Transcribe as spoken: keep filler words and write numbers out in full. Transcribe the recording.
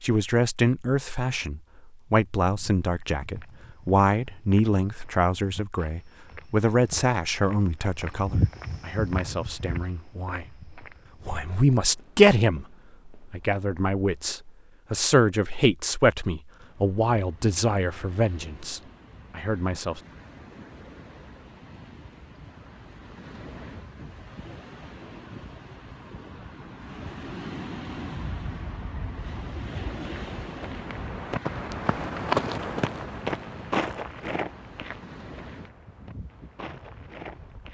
She was dressed in Earth fashion: white blouse and dark jacket, wide, knee length trousers of gray, with a red sash her only touch of color. I heard myself stammering, "Why why we must get him!" I gathered my wits. A surge of hate swept me, a wild desire for vengeance. I heard myself